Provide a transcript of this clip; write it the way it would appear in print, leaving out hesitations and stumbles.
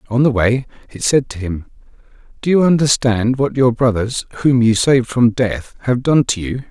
On the way, it said to him, "Do you understand what your brothers, whom you saved from death, have done to you?"